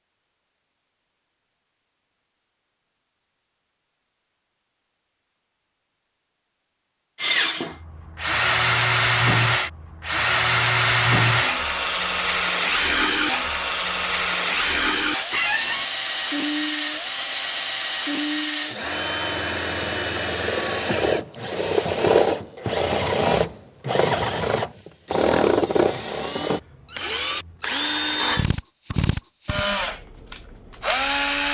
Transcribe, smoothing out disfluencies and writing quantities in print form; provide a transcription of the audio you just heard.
(no speech)